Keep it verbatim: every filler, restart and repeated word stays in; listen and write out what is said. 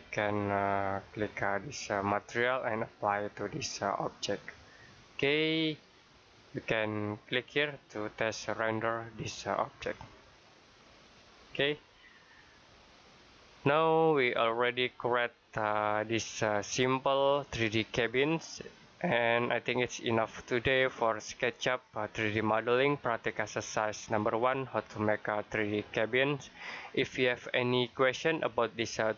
can uh, click uh, this uh, material and apply it to this uh, object. Okay, you can click here to test render this uh, object. Okay, now we already create uh, this uh, simple three D cabins, and I think it's enough today for SketchUp uh, three D modeling practice exercise number one, how to make a three D cabins. If you have any question about this uh,